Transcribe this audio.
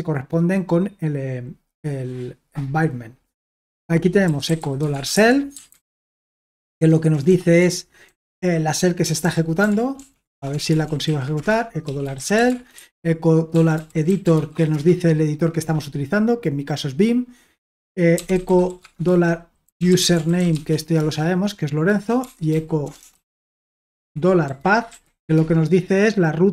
corresponden con el environment. Aquí tenemos echo $self, que lo que nos dice es la shell que se está ejecutando. A ver si la consigo ejecutar. Echo $self, echo $editor, que nos dice el editor que estamos utilizando, que en mi caso es Vim. Echo $username, que esto ya lo sabemos, que es Lorenzo. Y echo $path, que lo que nos dice es la ruta